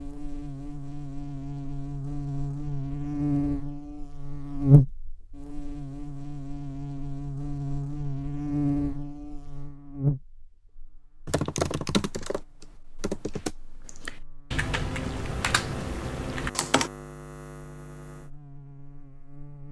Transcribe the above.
(no speech)